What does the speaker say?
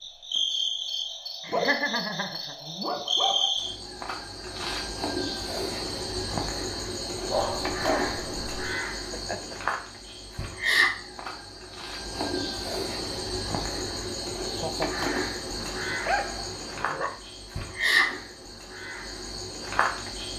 (no speech)